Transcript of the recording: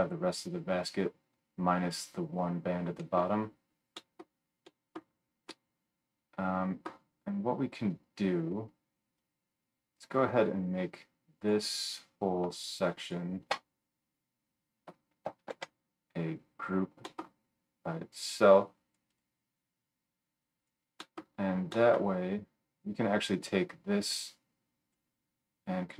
have the rest of the basket minus the one band at the bottom. And what we can do, let's go ahead and make this whole section a group by itself. And that way, we can actually take this and